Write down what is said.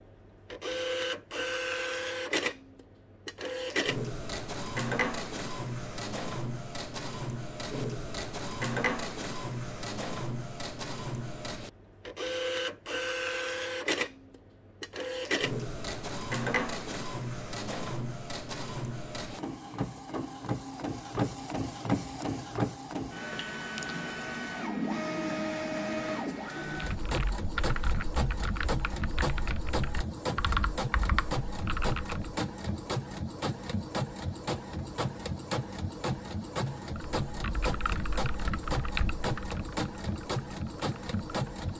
(no speech)